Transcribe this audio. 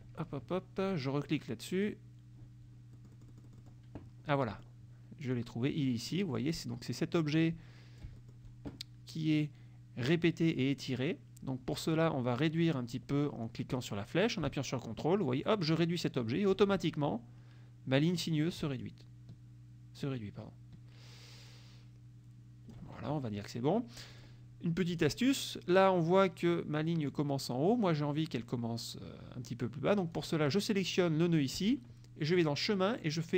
Hop, hop, hop, je reclique là-dessus. Ah voilà, je l'ai trouvé, il est ici, vous voyez, c'est cet objet qui est répété et étiré. Donc pour cela, on va réduire un petit peu en cliquant sur la flèche, en appuyant sur CTRL, vous voyez, hop, je réduis cet objet et automatiquement, ma ligne sinueuse se réduit. Voilà, on va dire que c'est bon. Une petite astuce, là on voit que ma ligne commence en haut, moi j'ai envie qu'elle commence un petit peu plus bas, donc pour cela je sélectionne le nœud ici, et je vais dans chemin et je fais